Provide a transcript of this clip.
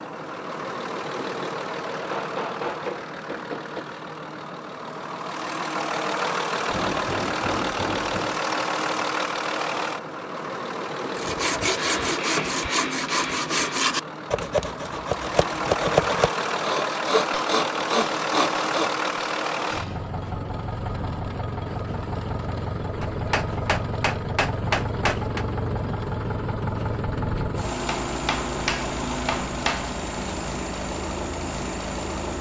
(no speech)